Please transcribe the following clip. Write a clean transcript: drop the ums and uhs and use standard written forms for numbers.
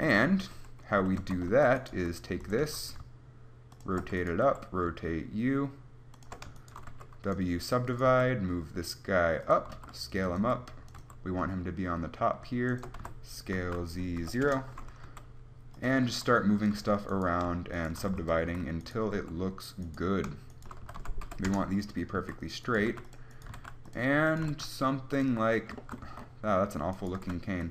And how we do that is take this, rotate it up, rotate U, W subdivide, move this guy up, scale him up. We want him to be on the top here, scale Z0, and just start moving stuff around and subdividing until it looks good. We want these to be perfectly straight, and something like, oh, that's an awful looking cane.